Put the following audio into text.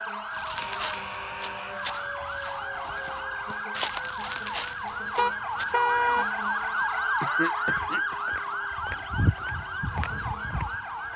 (no speech)